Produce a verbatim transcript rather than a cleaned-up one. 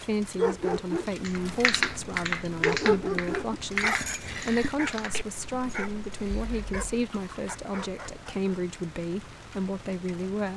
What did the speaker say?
Fancy is bent on fattening horses rather than on Hebrew reflections, and the contrast was striking between what he conceived my first object at Cambridge would be and what they really were.